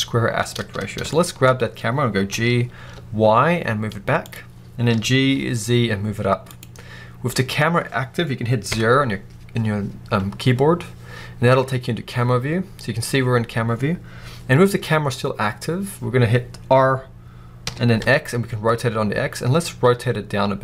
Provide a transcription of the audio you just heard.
square aspect ratio. So let's grab that camera and go G, Y and move it back. And then G, Z and move it up. With the camera active, you can hit 0 in your keyboard. And that'll take you into camera view. So you can see we're in camera view. And with the camera still active, we're going to hit R and then X, and we can rotate it on the X. And let's rotate it down a bit.